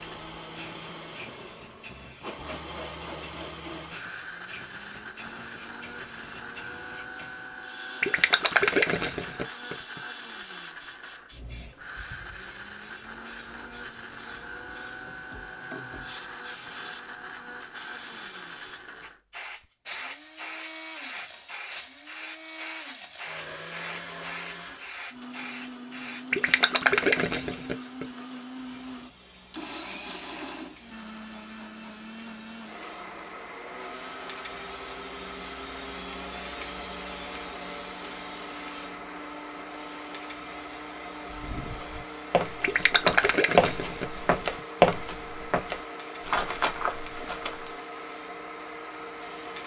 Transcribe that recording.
(no speech)